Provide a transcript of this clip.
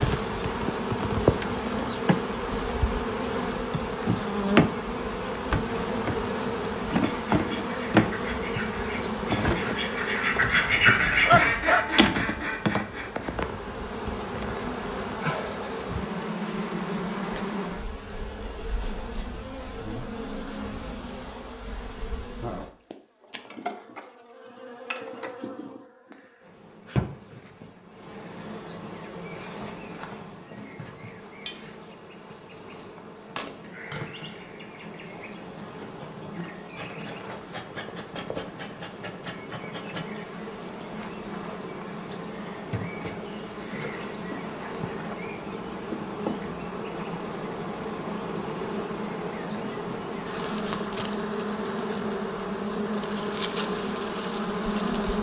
(no speech)